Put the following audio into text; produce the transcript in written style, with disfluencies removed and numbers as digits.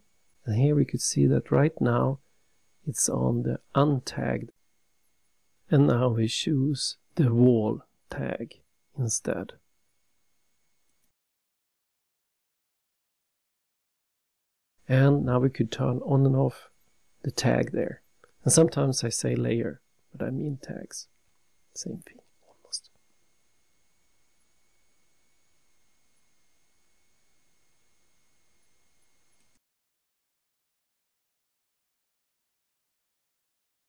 And here we could see that right now it's on the untagged. And now we choose the wall tag instead. And now we could turn on and off the tag there. And sometimes I say layer, but I mean tags. Same thing, almost.